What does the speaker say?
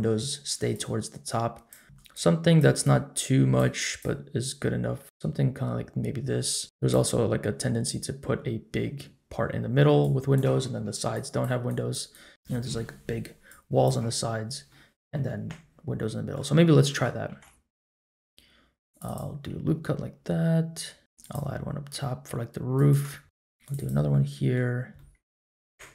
windows stay towards the top. Something that's not too much, but is good enough. Something kind of like maybe this. There's also like a tendency to put a big part in the middle with windows, and then the sides don't have windows. You know, there's like big walls on the sides and then windows in the middle. So maybe let's try that. I'll do a loop cut like that. I'll add one up top for like the roof. I'll do another one here.